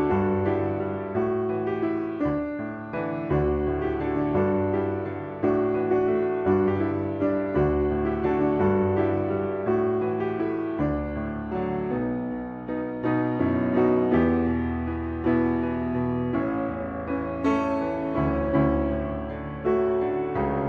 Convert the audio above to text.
(no speech)